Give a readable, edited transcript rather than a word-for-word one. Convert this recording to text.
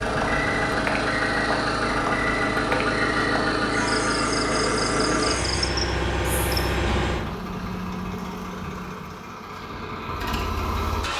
(no speech)